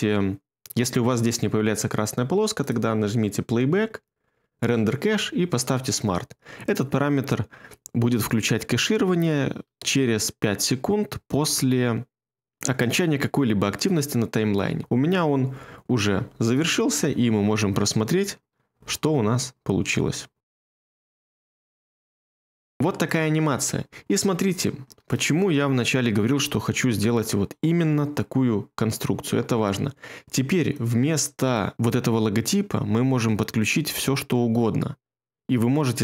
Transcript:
если у вас здесь не появляется красная полоска, тогда нажмите Playback, Render Cache и поставьте Smart. Этот параметр будет включать кэширование через 5 секунд после окончания какой-либо активности на таймлайне. У меня он уже завершился, и мы можем просмотреть, что у нас получилось. Вот такая анимация. И смотрите, почему я вначале говорил, что хочу сделать вот именно такую конструкцию. Это важно. Теперь вместо вот этого логотипа мы можем подключить все, что угодно. И вы можете